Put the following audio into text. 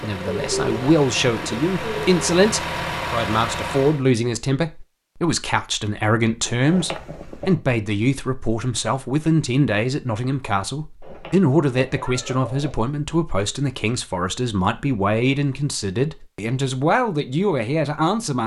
Nevertheless, I will show it to you. Insolent, cried Master Ford, losing his temper. It was couched in arrogant terms, and bade the youth report himself within 10 days at Nottingham Castle, in order that the question of his appointment to a post in the King's Foresters might be weighed and considered. "And as well that you are here to answer my